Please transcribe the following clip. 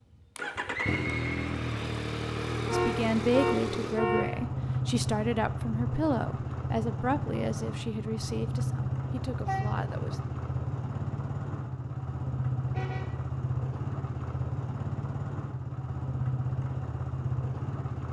Began vaguely to grow gray. She started up from her pillow, as abruptly as if she had received a sound. He took a fly that was...